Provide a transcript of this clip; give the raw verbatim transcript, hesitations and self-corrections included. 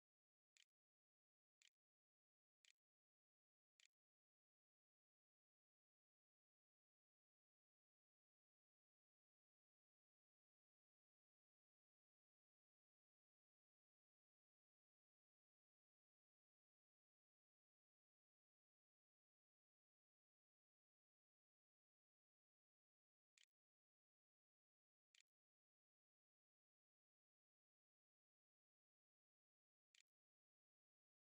(no speech)